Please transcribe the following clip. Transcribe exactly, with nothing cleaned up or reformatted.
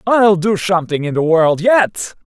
I'll do something in the world yet!